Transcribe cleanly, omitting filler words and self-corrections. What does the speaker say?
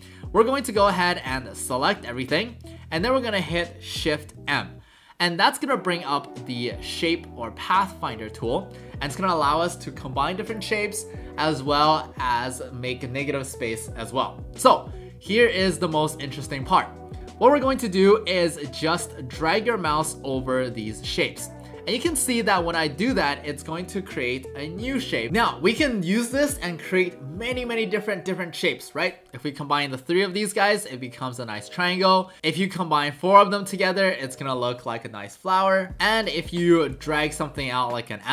We're going to go ahead and select everything, and then we're going to hit Shift M. And that's going to bring up the shape or pathfinder tool, and it's going to allow us to combine different shapes as well as make a negative space as well. So here is the most interesting part. What we're going to do is just drag your mouse over these shapes. And you can see that when I do that, it's going to create a new shape. Now, we can use this and create many different shapes, right? If we combine the 3 of these guys, it becomes a nice triangle. If you combine 4 of them together, it's gonna look like a nice flower. And if you drag something out like an